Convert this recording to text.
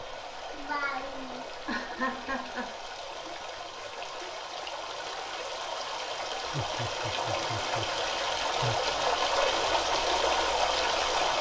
(no speech)